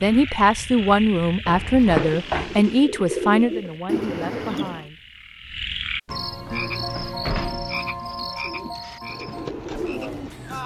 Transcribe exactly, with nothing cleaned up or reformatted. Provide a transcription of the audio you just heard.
Then he passed through one room after another, and each was finer than the one he left behind.